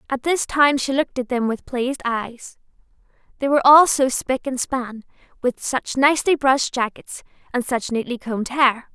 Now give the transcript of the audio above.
At this time she looked at them with pleased eyes. They were all so spick and span, with such nicely brushed jackets and such neatly combed hair.